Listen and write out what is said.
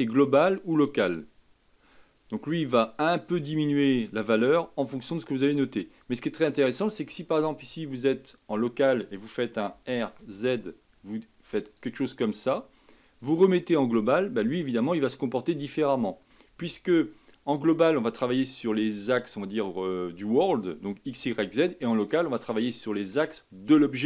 global ou local. Donc lui, il va un peu diminuer la valeur en fonction de ce que vous avez noté. Mais ce qui est très intéressant, c'est que si par exemple ici vous êtes en local et vous faites un RZ, vous faites quelque chose comme ça, vous remettez en global, bah lui évidemment il va se comporter différemment. Puisque en global on va travailler sur les axes, on va dire, du world, donc X, Y, Z, et en local on va travailler sur les axes de l'objet.